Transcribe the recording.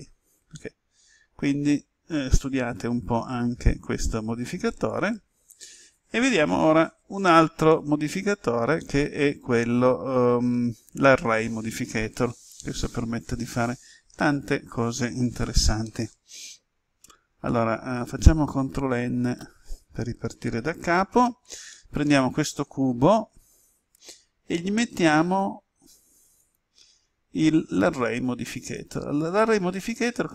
Okay. Quindi studiate un po' anche questo modificatore e vediamo ora un altro modificatore che è quello l'array modificator. Questo permette di fare tante cose interessanti. Allora facciamo CTRL N per ripartire da capo, prendiamo questo cubo e gli mettiamo l'array modificator. L'array modificator